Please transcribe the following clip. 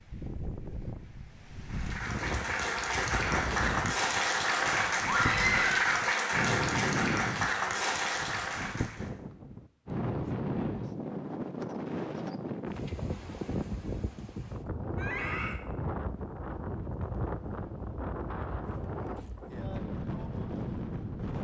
Yeah,